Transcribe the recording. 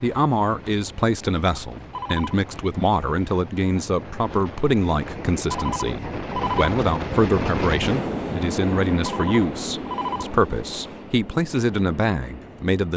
The amar is placed in a vessel and mixed with water until it gains a proper pudding-like consistency, when, without further preparation, it is in readiness for use. For this purpose, he places it in a bag made of the